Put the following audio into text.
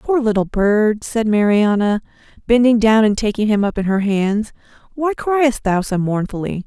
"Poor little bird," said Mariana, bending down and taking him up in her hands. "Why criest thou so mournfully?